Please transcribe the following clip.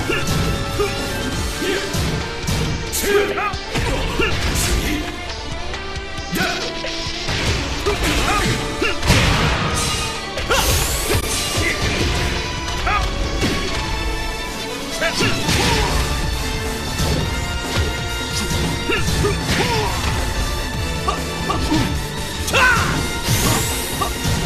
(no speech)